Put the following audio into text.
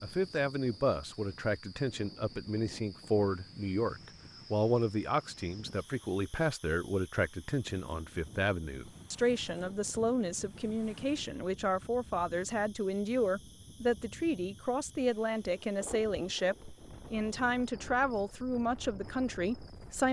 A Fifth Avenue bus would attract attention up at Minisink Ford, New York, while one of the aux teams that frequently passed there would attract attention on Fifth Avenue. Illustration of the slowness of communication which our forefathers had to endure, that the treaty crossed the Atlantic in a sailing ship, in time to travel through much of the country,